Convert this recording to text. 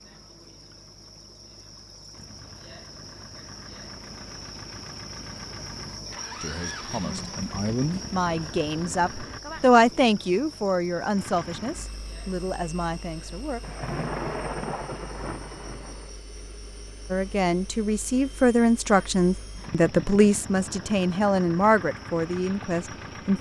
Has promised an island. My game's up, though I thank you for your unselfishness, little as my thanks are worth. Again, to receive further instructions that the police must detain Helen and Margaret for the inquest